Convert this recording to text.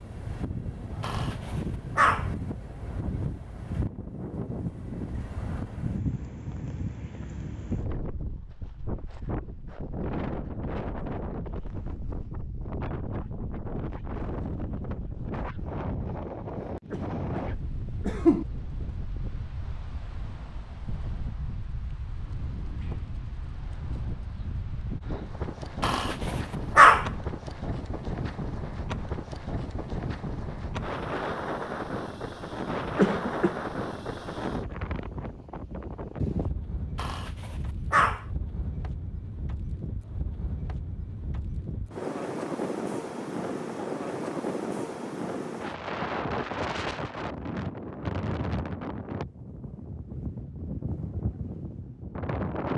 (no speech)